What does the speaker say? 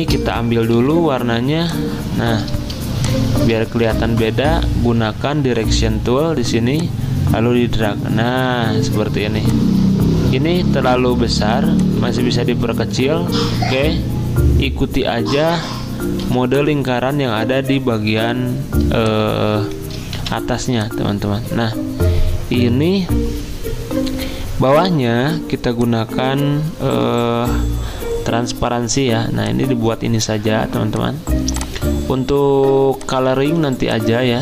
Kita ambil dulu warnanya. Nah, biar kelihatan beda, gunakan direction tool di sini, lalu di drag. Nah, seperti ini. Ini terlalu besar, masih bisa diperkecil. Oke, ikuti aja mode lingkaran yang ada di bagian atasnya, teman-teman. Nah, ini bawahnya kita gunakan transparansi ya. Nah, ini dibuat ini saja, teman-teman. Untuk coloring nanti aja ya.